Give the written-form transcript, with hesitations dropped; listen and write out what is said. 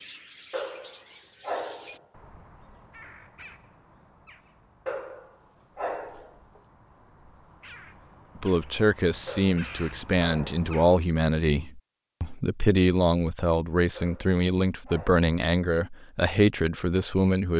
The people of Cherkis seemed to expand into all humanity. The pity long withheld racing through me linked with a burning anger, a hatred for this woman who